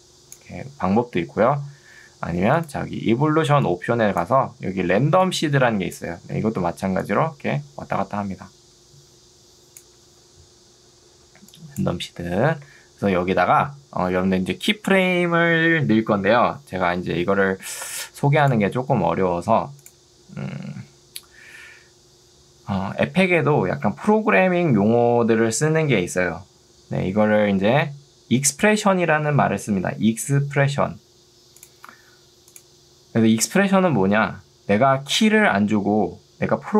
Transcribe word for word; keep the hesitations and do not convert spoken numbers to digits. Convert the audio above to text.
방법도 있고요. 아니면 저기 이볼루션 옵션에 가서 여기 랜덤 시드라는 게 있어요. 네, 이것도 마찬가지로 이렇게 왔다 갔다 합니다. 랜덤 시드. 그래서 여기다가 어, 여러분들 이제 키프레임을 넣을 건데요. 제가 이제 이거를 소개하는 게 조금 어려워서 음, 어, 에펙에도 약간 프로그래밍 용어들을 쓰는 게 있어요. 네, 이거를 이제 익스프레션이라는 말을 씁니다. 익스프레션. 그래서 익스프레션은 뭐냐? 내가 키를 안 주고 내가 프로